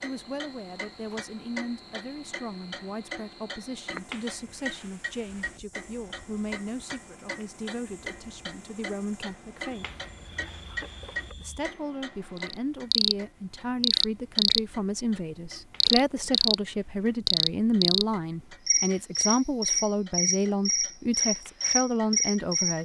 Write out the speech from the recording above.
He was well aware that there was in England a very strong and widespread opposition to the succession of James, Duke of York, who made no secret of his devoted attachment to the Roman Catholic faith. The stadtholder, before the end of the year, entirely freed the country from its invaders, declared the stadtholdership hereditary in the male line, and its example was followed by Zeeland, Utrecht, Gelderland and Overijssel.